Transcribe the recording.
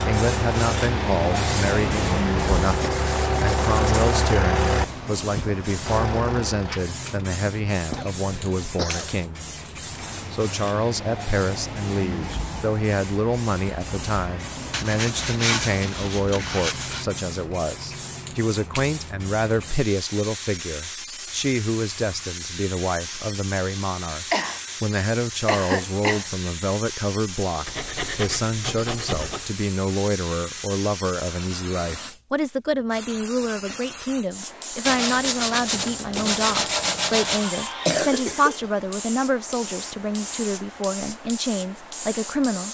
England had not been called Merry England for nothing, and Cromwell's tyranny was likely to be far more resented than the heavy hand of one who was born a king. So Charles at Paris and Liege, though he had little money at the time, managed to maintain a royal court such as it was. He was a quaint and rather piteous little figure, she who was destined to be the wife of the merry monarch. When the head of Charles rolled from the velvet-covered block, his son showed himself to be no loiterer or lover of an easy life. What is the good of my being ruler of a great kingdom, if I am not even allowed to beat my own dog? Great anger sent his foster brother with a number of soldiers to bring his tutor before him, in chains, like a criminal.